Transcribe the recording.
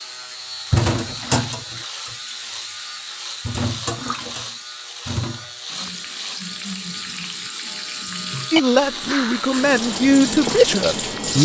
Let me recommend you to Bishop.